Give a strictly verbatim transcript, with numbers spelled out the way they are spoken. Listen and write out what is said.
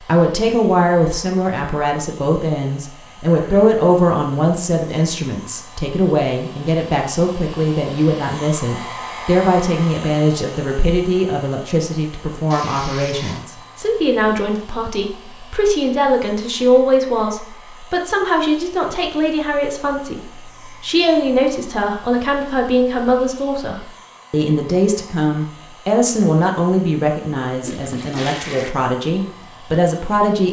I would take a wire with similar apparatus at both ends and would throw it over on one set of instruments, take it away, and get it back so quickly that you would not miss it, thereby taking advantage of the rapidity of electricity to perform operations. Cynthia now joined the party, pretty and elegant as she always was, but somehow she did not take Lady Harriet's fancy. She only noticed her on account of her being her mother's daughter. In the days to come, Edison will not only be recognized as an intellectual prodigy, but as a prodigy